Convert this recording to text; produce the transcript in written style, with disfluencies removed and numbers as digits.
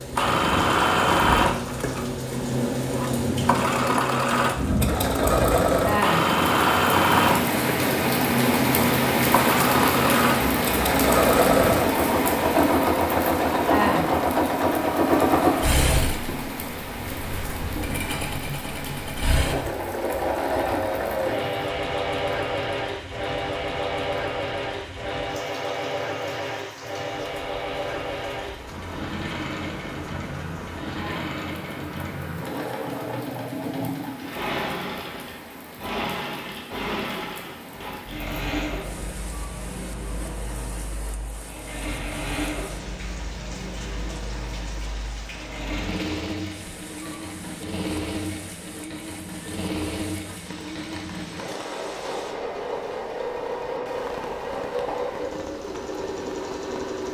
(no speech)